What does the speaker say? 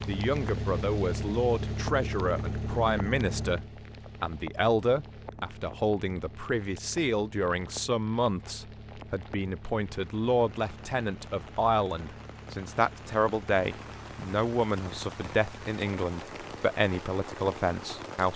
The younger brother was Lord Treasurer and Prime Minister, and the elder, after holding the Privy Seal during some months, had been appointed Lord Lieutenant of Ireland. Since that terrible day, no woman has suffered death in England for any political offence, how